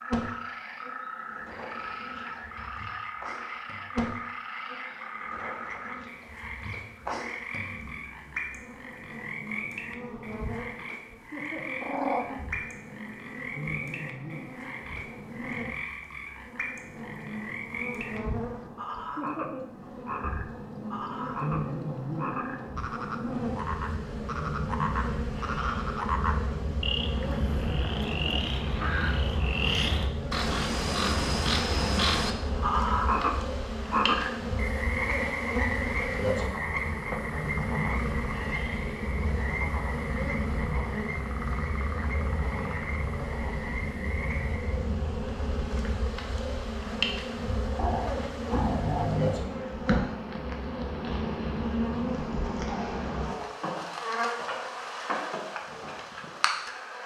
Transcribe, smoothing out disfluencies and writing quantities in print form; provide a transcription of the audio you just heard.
(no speech)